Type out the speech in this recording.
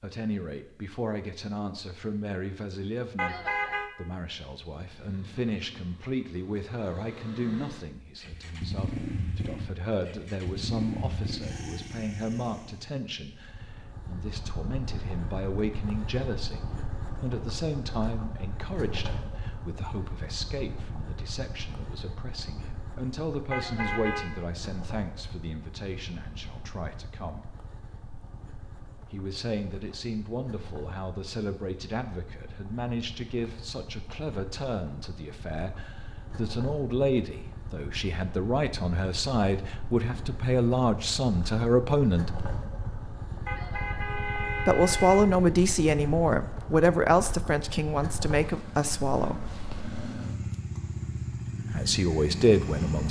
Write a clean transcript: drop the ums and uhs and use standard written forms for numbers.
At any rate, before I get an answer from Mary Vasilievna, the Marechal's wife, and finish completely with her, I can do nothing, he said to himself. Tchikov had heard that there was some officer who was paying her marked attention, and this tormented him by awakening jealousy, and at the same time encouraged him with the hope of escape from the deception that was oppressing him. And tell the person who's waiting that I send thanks for the invitation and shall try to come. He was saying that it seemed wonderful how the celebrated advocate had managed to give such a clever turn to the affair that an old lady, though she had the right on her side, would have to pay a large sum to her opponent. But we'll swallow no Medici anymore, whatever else the French king wants to make us swallow. As he always did when among